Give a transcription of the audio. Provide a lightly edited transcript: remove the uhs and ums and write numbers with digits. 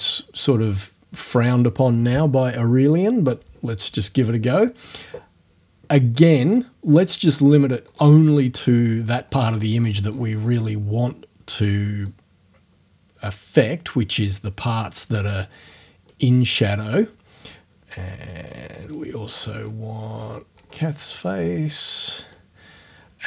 sort of frowned upon now by Aurelian, but let's just give it a go. Again, let's just limit it only to that part of the image that we really want to affect, which is the parts that are in shadow. And we also want Kath's face.